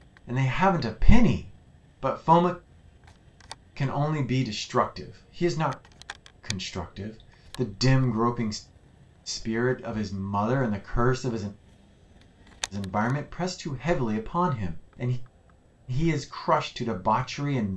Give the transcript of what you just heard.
And they haven't a penny. But Foma can only be destructive. He is not constructive. The dim, groping spirit of his mother and the curse of his environment press too heavily upon him, and he is crushed to debauchery and